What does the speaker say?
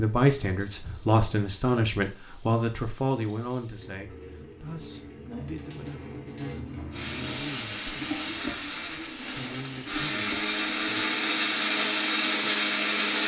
The bystanders lost in astonishment, while the Trifaldi went on to say,